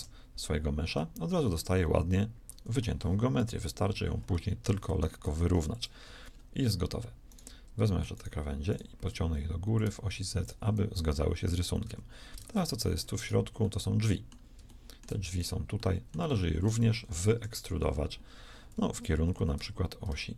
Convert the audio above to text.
swojego mesza, od razu dostaję ładnie wyciętą geometrię. Wystarczy ją później tylko lekko wyrównać i jest gotowe. Wezmę jeszcze te krawędzie i pociągnę je do góry w osi Z, aby zgadzały się z rysunkiem. Teraz to, co jest tu w środku, to są drzwi. Te drzwi są tutaj, należy je również wyekstrudować w kierunku na przykład osi